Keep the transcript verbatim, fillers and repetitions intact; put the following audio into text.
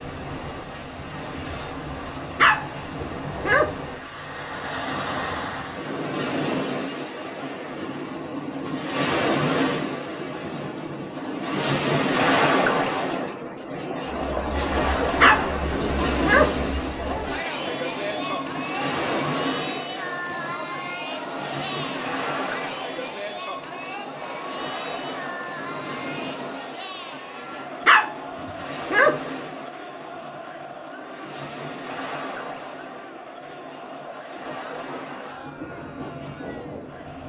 (no speech)